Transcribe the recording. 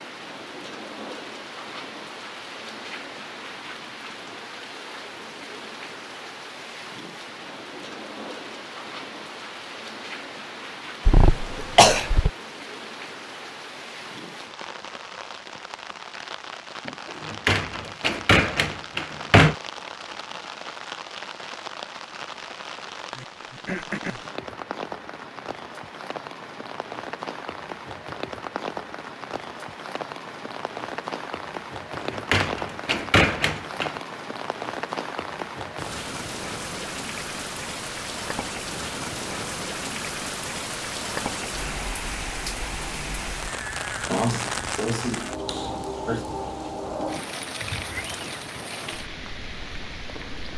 Nossa,